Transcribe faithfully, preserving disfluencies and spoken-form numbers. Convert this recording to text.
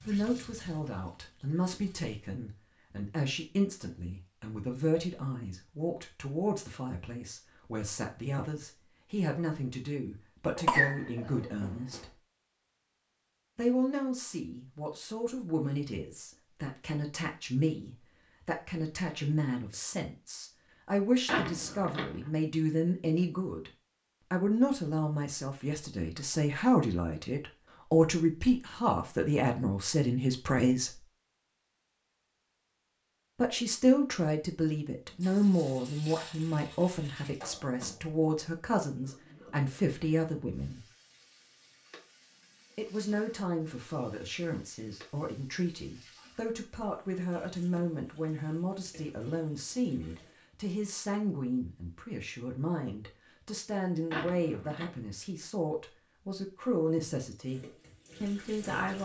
The note was held out, and must be taken, and as she instantly, and with averted eyes, walked towards the fireplace, where sat the others, he had nothing to do but to go in good earnest. They will now see what sort of woman it is that can attach me, that can attach a man of sense. I wish the discovery may do them any good. I would not allow myself yesterday to say how delighted, or to repeat half that the Admiral said in his praise. But she still tried to believe it no more than what he might often have expressed towards her cousins and fifty other women. It was no time for farther assurances or entreaty, though to part with her at a moment when her modesty alone seemed, to his sanguine and preassured mind, to stand in the way of the happiness he sought, was a cruel necessity. Can you please, I